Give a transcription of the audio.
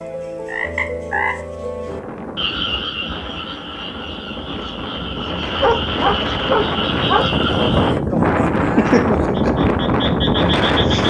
(no speech)